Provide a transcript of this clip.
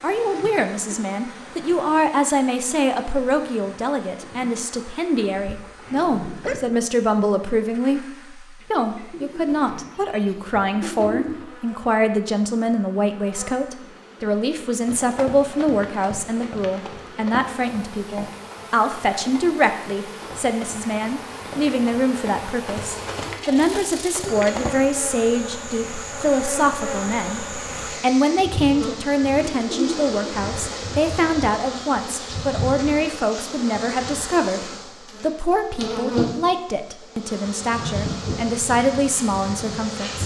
Are you aware, Mrs. Mann, that you are, as I may say, a parochial delegate and a stipendiary? No, said Mr. Bumble approvingly. No, you could not. What are you crying for? Inquired the gentleman in the white waistcoat. The relief was inseparable from the workhouse and the gruel, and that frightened people. I'll fetch him directly, said Mrs. Mann, leaving the room for that purpose. The members of this board were very sage, deep, philosophical men, and when they came to turn their attention to the workhouse, they found out at once what ordinary folks would never have discovered. The poor people liked it, diminutive in stature, and decidedly small in circumference.